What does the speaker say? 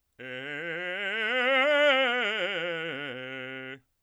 (no speech)